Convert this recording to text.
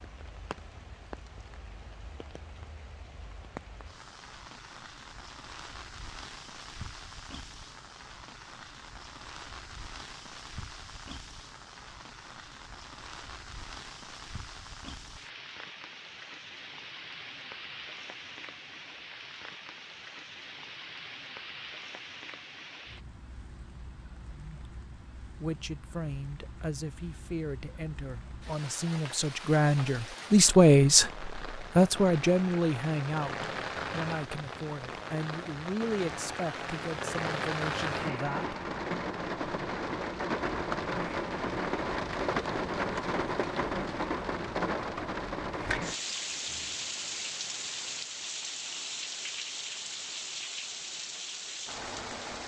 which it framed as if he feared to enter on a scene of such grandeur. Leastways, that's where I generally hang out when I can afford it, and you really expect to get some information through that.